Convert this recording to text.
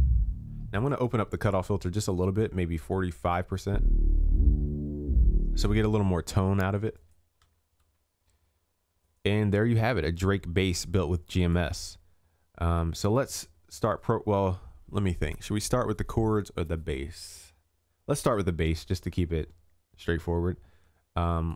Now I'm going to open up the cutoff filter just a little bit, maybe 45%. So we get a little more tone out of it. And there you have it, a Drake bass built with GMS. So let's start, well, let me think. Should we start with the chords or the bass? Let's start with the bass just to keep it straightforward.